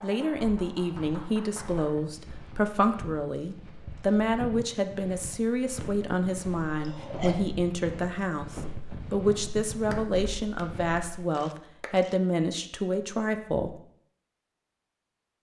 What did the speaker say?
Later in the evening, he disclosed, perfunctorily, the matter which had been a serious weight on his mind when he entered the house, but which this revelation of vast wealth had diminished to a trifle.